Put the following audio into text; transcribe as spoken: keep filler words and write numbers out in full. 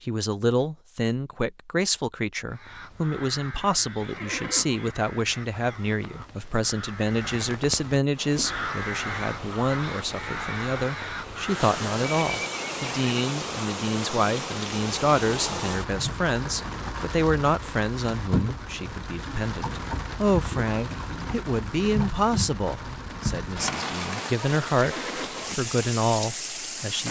He was a little, thin, quick, graceful creature, whom it was impossible that you should see without wishing to have near you. Of present advantages or disadvantages, whether she had the one or suffered from the other, she thought not at all. The Dean and the Dean's wife and the Dean's daughters had been her best friends, but they were not friends on whom she could be dependent. "Oh, Frank, it would be impossible," said Missus Dean. "Given her heart, for good and all," as she